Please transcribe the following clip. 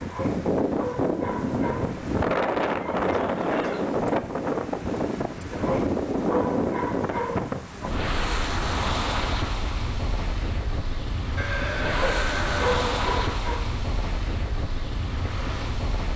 (no speech)